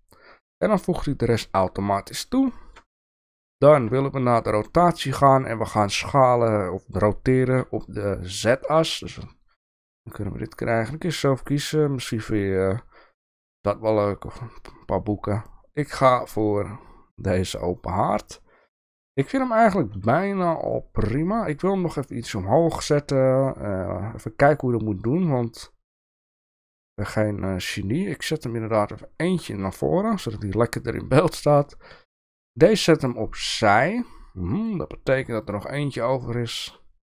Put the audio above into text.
En dan voegt hij de rest automatisch toe. Dan willen we naar de rotatie gaan en we gaan schalen of roteren op de Z-as. Dus dan kunnen we dit krijgen. Dan kun je zelf kiezen. Misschien vind je dat wel leuk of een paar boeken. Ik ga voor deze open haard. Ik vind hem eigenlijk bijna al prima. Ik wil hem nog even iets omhoog zetten. Even kijken hoe je dat moet doen, want ik ben geen genie. Ik zet hem inderdaad even eentje naar voren, zodat hij lekkerder in beeld staat. Deze zet hem opzij. Dat betekent dat er nog eentje over is.